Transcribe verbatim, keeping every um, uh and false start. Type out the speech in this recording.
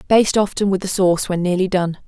Baste often with the sauce when nearly done.